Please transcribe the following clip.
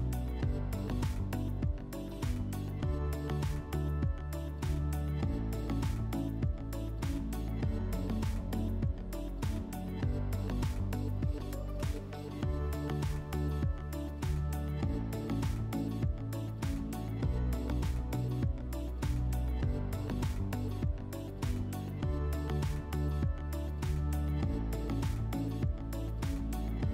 (no speech)